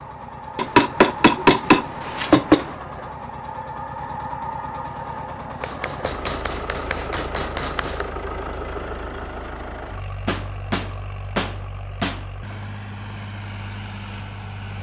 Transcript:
(no speech)